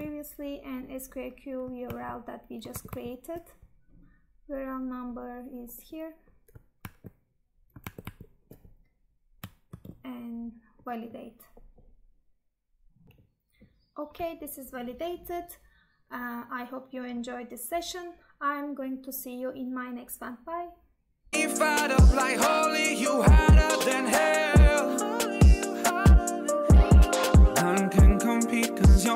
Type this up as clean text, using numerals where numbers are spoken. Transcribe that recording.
previously and SQLQ URL that we just created. URL number is here and validate. Okay, this is validated. I hope you enjoyed this session. I'm going to see you in my next one. Bye. If I'd up like holy, you harder than hell. None can compete 'cause you're